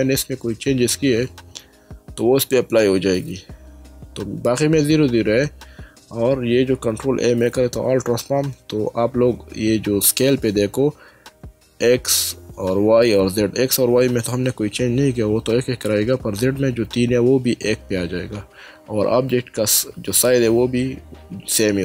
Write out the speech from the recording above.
मैंने इसमें कोई चेंजेस किए तो वो उस पर अप्लाई हो जाएगी। तो बाकी में 0 है। और ये जो कंट्रोल A में करे तो ऑल ट्रांसफॉर्म, तो आप लोग ये जो स्केल पे देखो X और Y और Z, X और Y में तो हमने कोई चेंज नहीं किया, वो तो एक कराएगा, पर Z में जो 3 है वो भी 1 पे आ जाएगा और ऑब्जेक्ट का जो साइज है वो भी सेम है।